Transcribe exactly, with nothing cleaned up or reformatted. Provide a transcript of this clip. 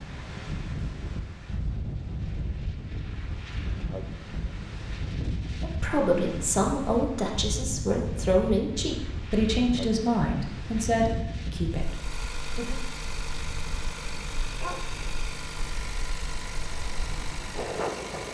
Probably some old duchesses were thrown in cheap. But he changed his mind and said, keep it.